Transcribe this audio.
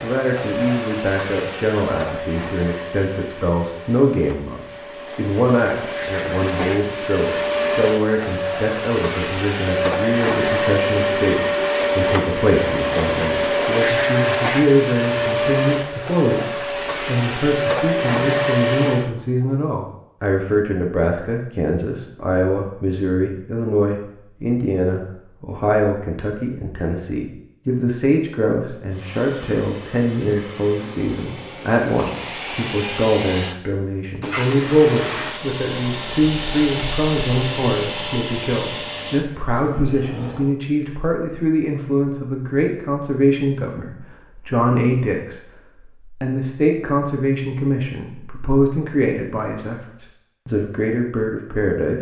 Radically easily back up general apathy through an extensive spell's no game loss. In one act, at one bold stroke, Delaware can step out of the position at the rear of the concessional state and take a place in the front rank. The DA brand continues to forward, and the first speaking is from no open season at all. I refer to Nebraska, Kansas, Iowa, Missouri, Illinois, Indiana, Ohio, Kentucky, and Tennessee. Give the sage grouse and sharp-tailed 10-year closed season at once. People stall their extermination. Only Wilbur, with at least 2-3 chromosomes horns, will be killed. This proud position has been achieved partly through the influence of the great conservation governor, John A. Dix, and the State Conservation Commission, proposed and created by his efforts. Of Greater Bird of Paradise,